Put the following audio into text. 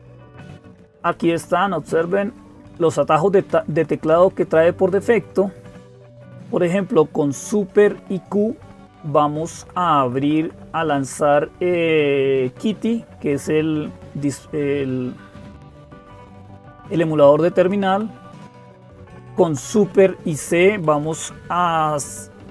Aquí están, observen los atajos de teclado que trae por defecto. Por ejemplo, con Super y Q vamos a abrir, a lanzar Kitty, que es el emulador de terminal. Con Super y C vamos a